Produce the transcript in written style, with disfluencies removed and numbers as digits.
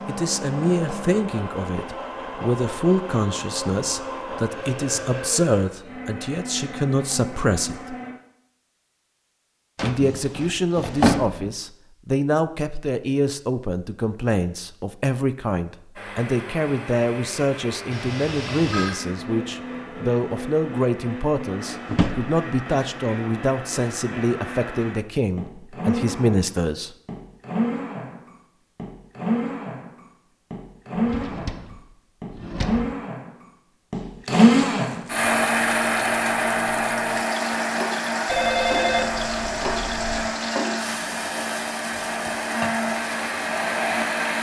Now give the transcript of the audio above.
It is a mere thinking of it, with a full consciousness that it is absurd, and yet she cannot suppress it. In the execution of this office, they now kept their ears open to complaints of every kind, and they carried their researches into many grievances which, though of no great importance, could not be touched on without sensibly affecting the king and his ministers.